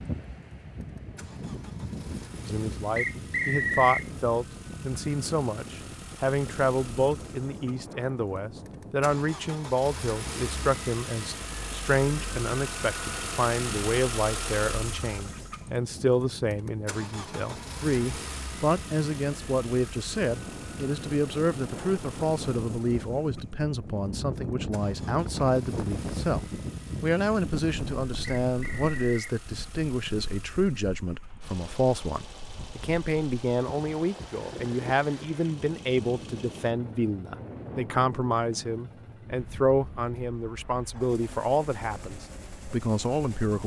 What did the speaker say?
In his life, he had thought, felt, and seen so much, having traveled both in the east and the west, that on reaching Bald Hills it struck him as strange and unexpected to find the way of life there unchanged, and still the same in every detail. 3. But, as against what we have just said, it is to be observed that the truth or falsehood of a belief always depends upon something which lies outside the belief itself. We are now in a position to understand what it is that distinguishes a true judgment from a false one. The campaign began only a week ago, and you haven't even been able to defend Vilna. They compromise him and throw on him the responsibility for all that happens. Because all empirical